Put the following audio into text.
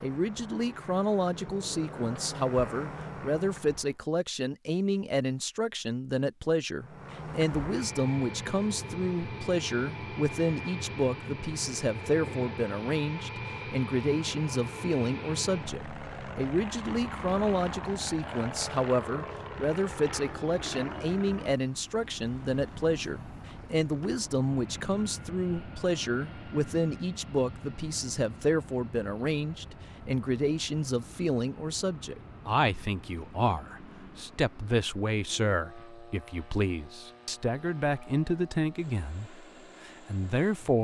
A rigidly chronological sequence, however, rather fits a collection aiming at instruction than at pleasure, and the wisdom which comes through pleasure within each book, the pieces have therefore been arranged in gradations of feeling or subject. A rigidly chronological sequence, however, rather fits a collection aiming at instruction than at pleasure, and the wisdom which comes through pleasure within each book, the pieces have therefore been arranged in gradations of feeling or subject. I think you are. Step this way, sir, if you please. Staggered back into the tank again, and therefore